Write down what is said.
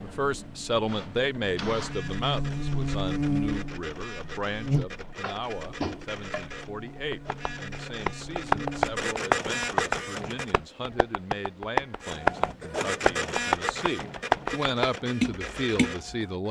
The first settlement they made west of the mountains was on New River, a branch of the Kanawha, in 1748. In the same season, several adventurous Virginians hunted and made land claims in Kentucky and Tennessee. He went up into the field to see the